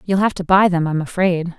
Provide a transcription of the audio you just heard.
You'll have to buy them, I'm afraid.